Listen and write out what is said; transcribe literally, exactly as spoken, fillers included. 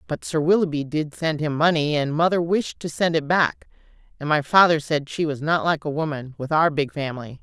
But Sir Willoughby did send him money, and Mother wished to send it back, and my father said she was not like a woman with our big family.